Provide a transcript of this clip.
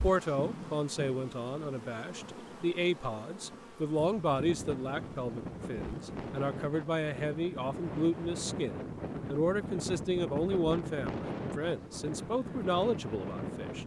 Quarto, Conseil went on, unabashed, the apods, with long bodies that lack pelvic fins and are covered by a heavy, often glutinous skin, an order consisting of only one family, friends, since both were knowledgeable about fish,